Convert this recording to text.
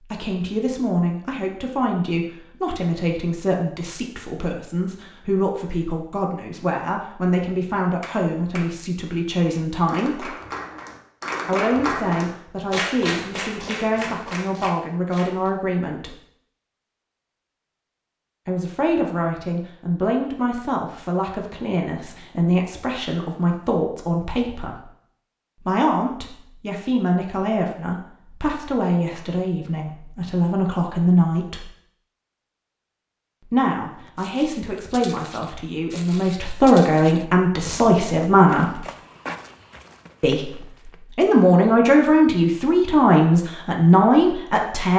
I came to you this morning. I hope to find you, not imitating certain deceitful persons who look for people God knows where, when they can be found at home at any suitably chosen time. I will only say that I see you seem to be going back on your bargain regarding our agreement. I was afraid of writing and blamed myself for lack of clearness in the expression of my thoughts on paper. My aunt, Yefima Nikolaevna, passed away yesterday evening at 11 o'clock in the night. Now, I hasten to explain myself to you in the most thoroughgoing and decisive manner. In the morning I drove round to you 3 times, at 9, at 10,